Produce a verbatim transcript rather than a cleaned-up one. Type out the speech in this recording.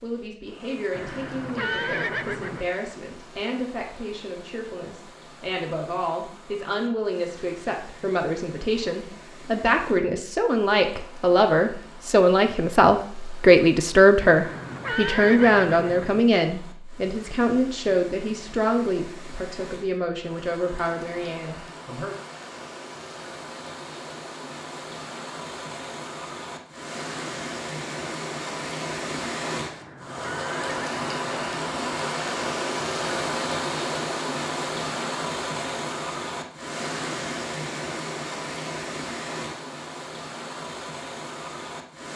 Willoughby's behaviour in taking leave of him, his embarrassment and affectation of cheerfulness, and above all, his unwillingness to accept her mother's invitation, a backwardness so unlike a lover, so unlike himself, greatly disturbed her. He turned round on their coming in, and his countenance showed that he strongly partook of the emotion which overpowered Marianne. I'm hurt.